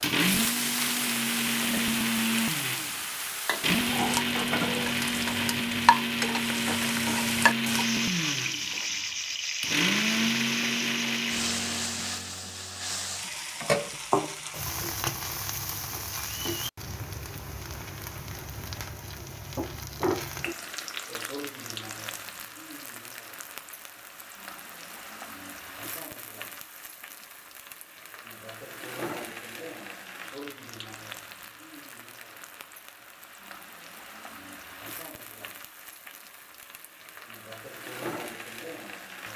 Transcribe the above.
(no speech)